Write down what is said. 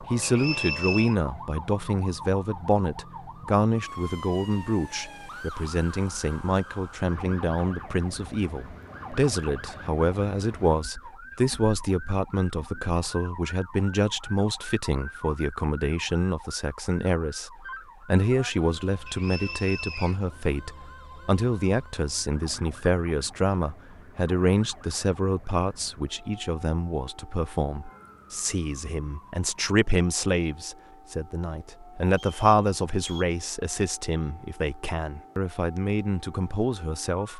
He saluted Rowena by doffing his velvet bonnet, garnished with a golden brooch, representing Saint Michael trampling down the Prince of Evil. Desolate, however, as it was, this was the apartment of the castle which had been judged most fitting for the accommodation of the Saxon heiress, and here she was left to meditate upon her fate, until the actors in this nefarious drama had arranged the several parts which each of them was to perform. "Seize him and strip him, slaves," said the knight, "and let the fathers of his race assist him if they can." The terrified maiden, to compose herself,